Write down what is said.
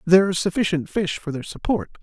There are sufficient fish for their support,